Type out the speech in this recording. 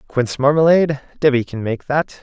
Quince marmalade, Debbie can make that.